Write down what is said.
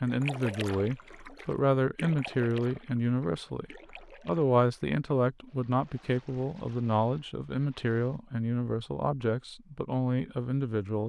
and individually, but rather immaterially and universally. Otherwise, the intellect would not be capable of the knowledge of immaterial and universal objects, but only of individual